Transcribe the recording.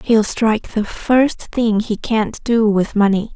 He'll strike the first thing he can't do with money.